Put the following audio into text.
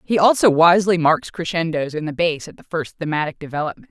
He also wisely marks crescendos in the bass at the first thematic development.